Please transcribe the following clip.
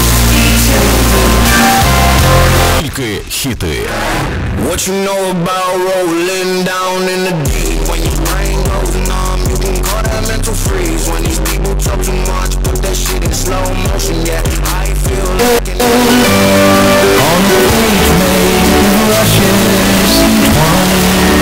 Тільки хіти. What you know about rolling down in the deep? When your brain goes numb, you can call that mental freeze. When these people talk too much, put that shit in slow motion. Yeah, I feel like an on the page made rushes.